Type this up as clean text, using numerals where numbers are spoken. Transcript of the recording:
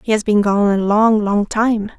He has been gone a long, long time.